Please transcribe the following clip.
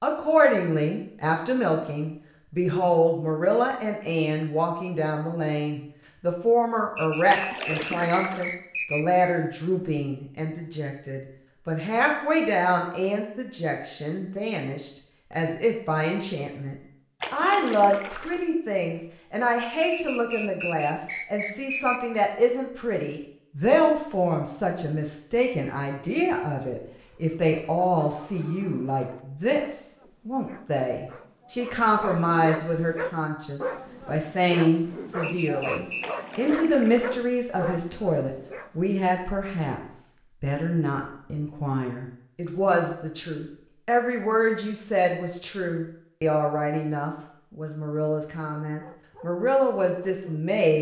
Accordingly, after milking, behold Marilla and Anne walking down the lane, the former erect and triumphant, the latter drooping and dejected. But halfway down, Anne's dejection vanished as if by enchantment. I love pretty things, and I hate to look in the glass and see something that isn't pretty. They'll form such a mistaken idea of it if they all see you like this, won't they? She compromised with her conscience by saying severely, into the mysteries of his toilet we had perhaps better not inquire. It was the truth. Every word you said was true. All right enough, was Marilla's comment. Marilla was dismayed